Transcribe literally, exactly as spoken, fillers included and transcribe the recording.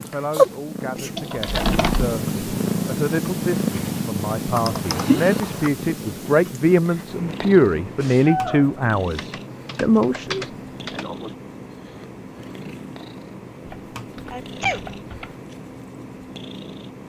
fellows all gathered together in a circle at a little distance from my party, and they disputed with great vehemence and fury for nearly two hours. Emotions and almost.